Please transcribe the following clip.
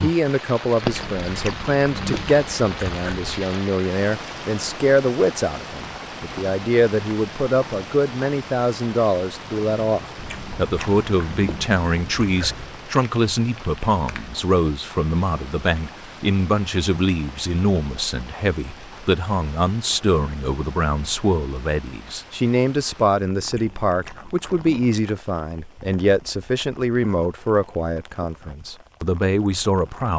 He and a couple of his friends had planned to get something on this young millionaire, then scare the wits out of him, with the idea that he would put up a good many $1,000s to be let off. At the foot of big towering trees, trunkless nipa palms rose from the mud of the bank in bunches of leaves enormous and heavy that hung unstirring over the brown swirl of eddies. She named a spot in the city park which would be easy to find, and yet sufficiently remote for a quiet conference. The bay we saw a prow